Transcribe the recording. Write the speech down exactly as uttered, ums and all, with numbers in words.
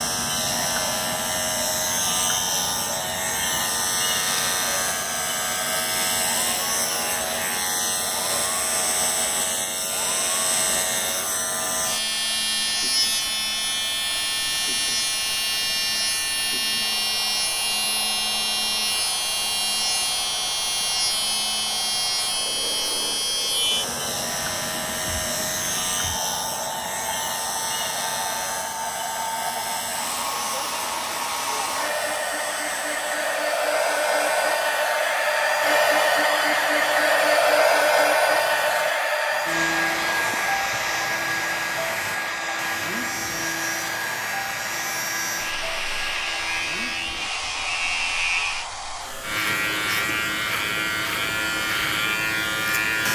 (no speech)